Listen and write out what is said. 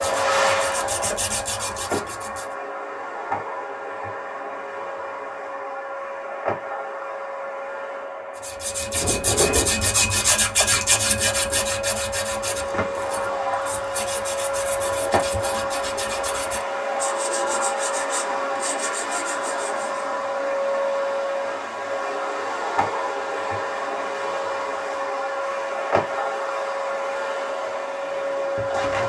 (no speech)